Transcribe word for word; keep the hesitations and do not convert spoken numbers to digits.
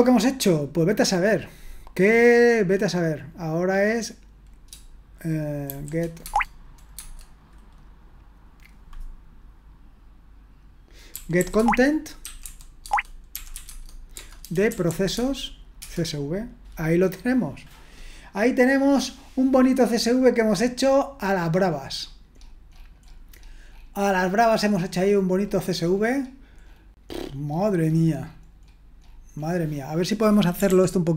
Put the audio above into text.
¿Qué hemos hecho? Pues vete a saber. ¿Qué? Vete a saber. Ahora es eh, get. Get content de procesos C S V. Ahí lo tenemos. Ahí tenemos un bonito C S V que hemos hecho a las bravas. A las bravas hemos hecho ahí un bonito C S V. Madre mía. Madre mía. A ver si podemos hacerlo esto un poquito.